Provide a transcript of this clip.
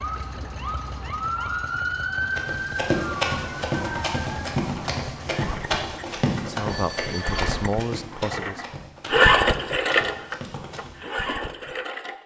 Tub up into the smallest possible space.